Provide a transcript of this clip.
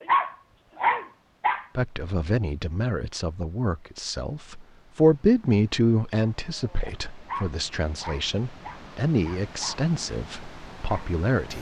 Irrespective of any demerits of the work itself, forbid me to anticipate for this translation any extensive popularity.